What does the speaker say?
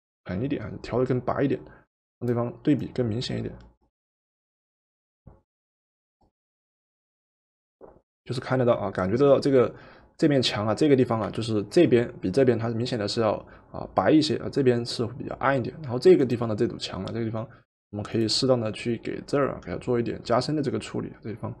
狠一点，调的更白一点，让对方对比更明显一点。就是看得到啊，感觉得到这面墙啊，这个地方啊，就是这边比这边它明显的是要白一些啊，这边是比较暗一点。然后这个地方的这堵墙啊，这个地方我们可以适当的去给这儿啊，给它做一点加深的这个处理，这地方